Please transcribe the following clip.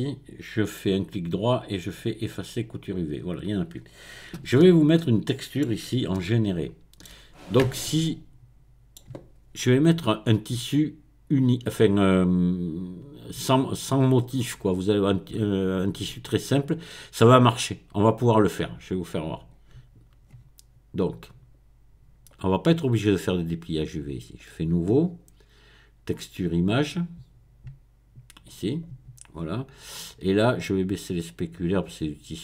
je fais un clic droit et je fais effacer couture UV. Voilà, il n'y en a plus. Je vais vous mettre une texture ici en généré. Donc si je vais mettre un tissu uni, enfin sans motif, quoi. Vous avez un tissu très simple, ça va marcher. On va pouvoir le faire. Je vais vous faire voir. Donc, on va pas être obligé de faire des dépliages UV ici. Je fais nouveau, texture image, ici, voilà. Et là, je vais baisser les spéculaires parce que c'est du tissu.